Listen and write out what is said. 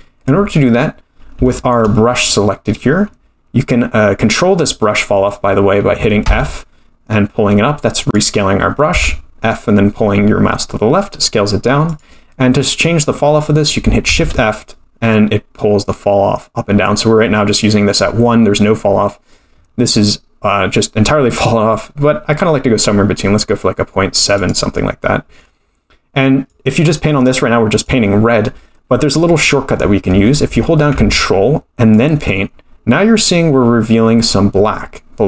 In order to do that, with our brush selected here, you can control this brush fall off, by the way, by hitting F and pulling it up. That's rescaling our brush. F and then pulling your mouse to the left scales it down. And to change the fall off of this, you can hit Shift F and it pulls the fall off up and down. So we're right now just using this at 1. There's no fall off. This is just entirely fall off, but I kind of like to go somewhere in between. Let's go for like a 0.7, something like that. And if you just paint on this right now, we're just painting red, but there's a little shortcut that we can use. If you hold down Control and then paint, now you're seeing we're revealing some black below